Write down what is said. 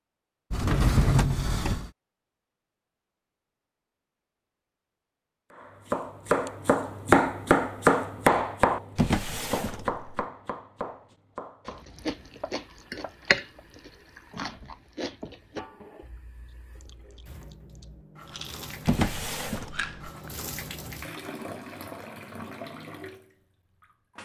(no speech)